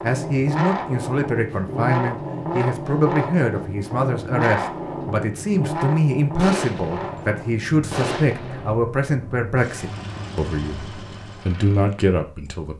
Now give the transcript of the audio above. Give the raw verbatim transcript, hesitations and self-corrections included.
As he is not in solitary confinement, he has probably heard of his mother's arrest, but it seems to me impossible that he should suspect our present perplexity. Over you, and do not get up until the